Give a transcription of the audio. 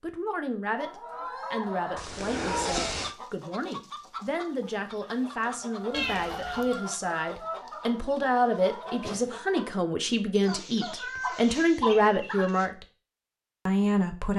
"Good morning, Rabbit." And the rabbit politely said, "Good morning." Then the jackal unfastened a little bag that hung at his side and pulled out of it a piece of honeycomb which he began to eat. And turning to the rabbit, he remarked, "Diana, put